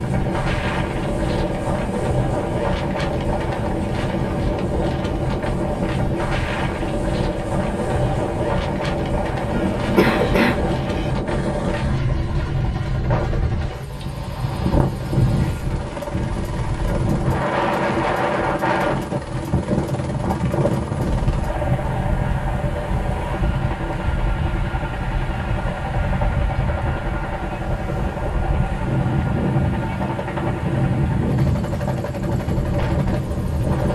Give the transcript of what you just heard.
(no speech)